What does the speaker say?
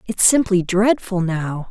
It's simply dreadful now.